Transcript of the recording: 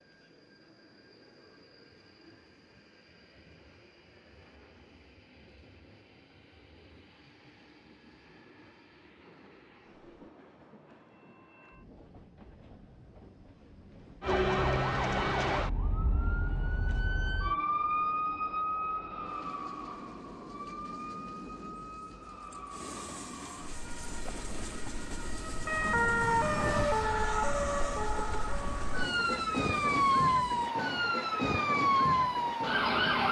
(no speech)